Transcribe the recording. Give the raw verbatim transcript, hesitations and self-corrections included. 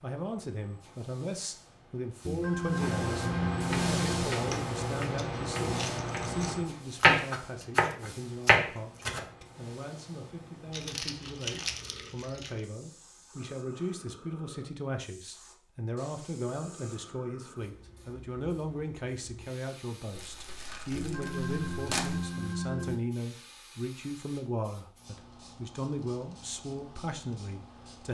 I have answered him, but unless within four and twenty hours we stand out to sea, ceasing to dispute our passage or hinder our departure, and a ransom of fifty thousand pieces of eight for Maracaibo, we shall reduce this beautiful city to ashes, and thereafter go out and destroy his fleet, so that you are no longer in case to carry out your boast, even when your reinforcements from the Santo Nino reach you from the Guara, which Don Miguel swore passionately